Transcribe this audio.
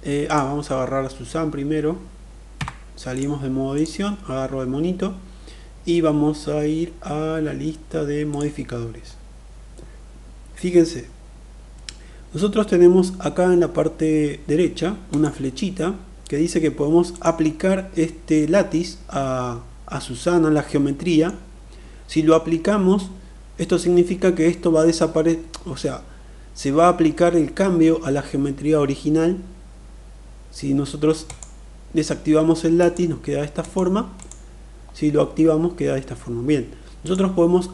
Vamos a agarrar a Susan primero. Salimos de modo edición, agarro el monito y vamos a ir a la lista de modificadores. Fíjense, nosotros tenemos acá en la parte derecha una flechita que dice que podemos aplicar este látiz a Susan, a la geometría. Si lo aplicamos, esto significa que esto va a desaparecer, o sea, se va a aplicar el cambio a la geometría original. Si nosotros desactivamos el látiz, nos queda de esta forma. Si lo activamos, queda de esta forma. Bien, nosotros podemos